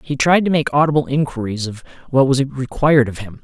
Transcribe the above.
He tried to make audible inquiries of what was required of him.